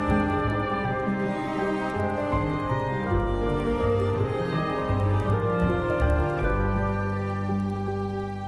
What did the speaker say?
(no speech)